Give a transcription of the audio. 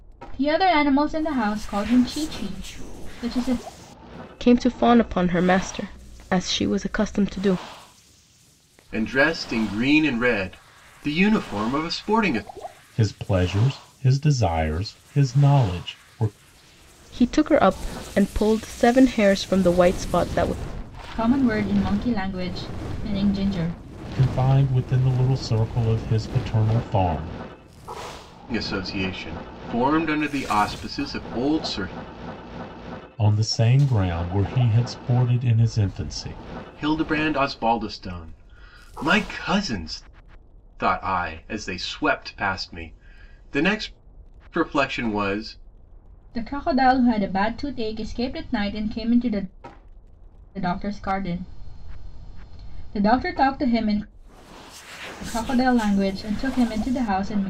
The other animals in the house called him Chi-Chi, which is came to fawn upon her master, as she was accustomed to do. And dressed in green and red, the uniform of a sporting. His pleasures, his desires, his knowledge were. He took her up and pulled 7 hairs from the white spot that was common word in monkey language, meaning ginger, confined within the little circle of his paternal farm. Association formed under the auspices of old Sir on the same ground where he had sported in his infancy. Hildebrand Osbaldistone. My cousins, thought I, as they swept past me. The next reflection was, the crocodile who had a bad toothache escaped at night and came into the doctor's garden. The doctor talked to him in crocodile language and took him into the house and